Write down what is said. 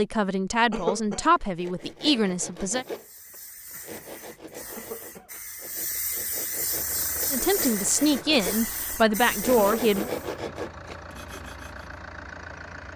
coveting tadpoles and top-heavy with the eagerness of possession. Attempting to sneak in by the back door, he had